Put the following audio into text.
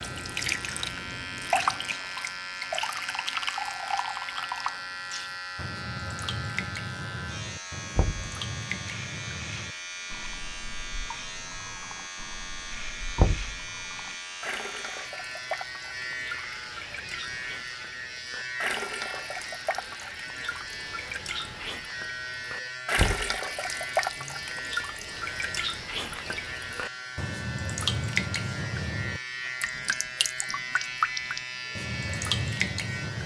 (no speech)